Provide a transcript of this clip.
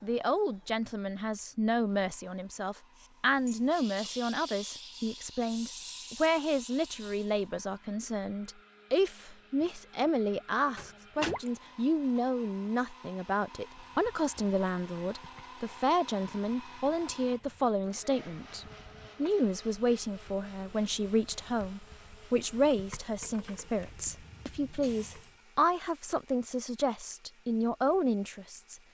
The old gentleman has no mercy on himself, and no mercy on others, he explained, where his literary labours are concerned. If Miss Emily asks questions, you know nothing about it. On accosting the landlord, the fair gentleman volunteered the following statement. News was waiting for her when she reached home, which raised her sinking spirits. If you please, I have something to suggest in your own interests.